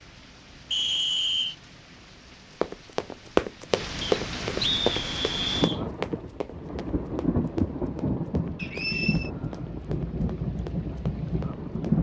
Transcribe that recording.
(no speech)